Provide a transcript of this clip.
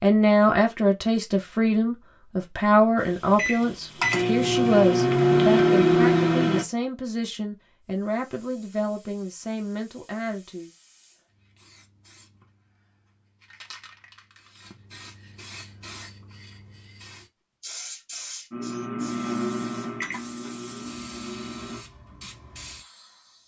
And now, after a taste of freedom, of power and opulence, here she was, back in practically the same position and rapidly developing the same mental attitude.